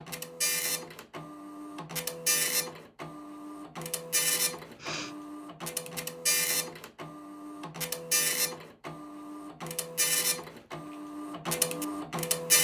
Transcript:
(no speech)